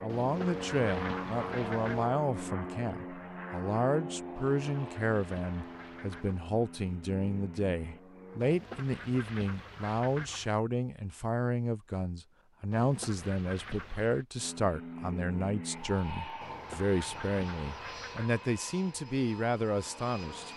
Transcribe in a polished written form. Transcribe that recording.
Along the trail, not over a mile from camp, a large Persian caravan has been halting during the day. Late in the evening, loud shouting and firing of guns announces them as prepared to start on their night's journey, very sparingly, and that they seem to be rather astonished